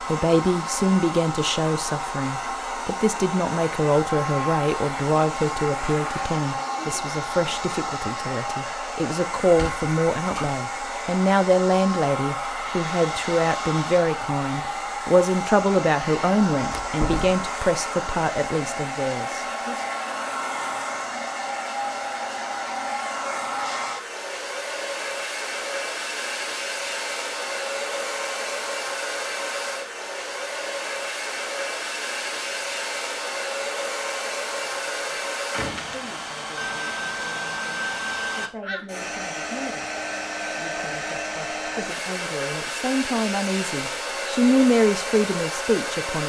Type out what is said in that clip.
The baby soon began to show suffering, but this did not make her alter her way or drive her to appeal to Tom. This was a fresh difficulty to Letty. It was a call for more outlay, and now their landlady, who had throughout been very kind, was in trouble about her own rent and began to press for part at least of theirs. At the same time uneasy, she knew Mary's freedom of speech upon